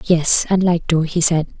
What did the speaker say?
Yes, I'd like to, he said.